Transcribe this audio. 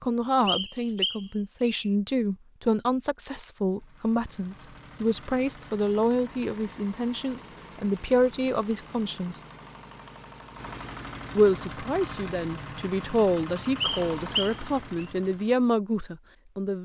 Conrart obtained the compensation due to an unsuccessful combatant. He was praised for the loyalty of his intentions and the purity of his conscience. Will surprise you then to be told that he called at her apartment in the Via Margutta on the